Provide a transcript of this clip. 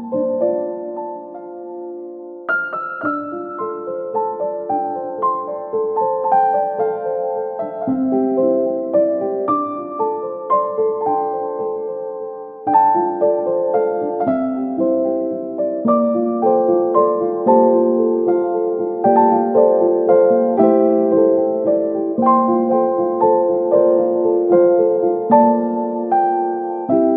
(no speech)